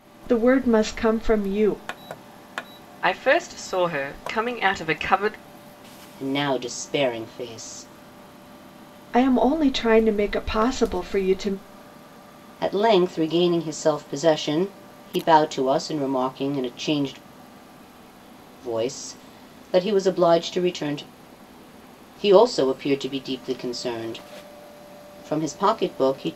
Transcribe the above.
The word must come from you. I first saw her coming out of a covered and now despairing face. I am only trying to make it possible for you to... At length, regaining his self-possession, he bowed to us and remarking in a changed voice that he was obliged to return to... He also appeared to be deeply concerned. From his pocket-book he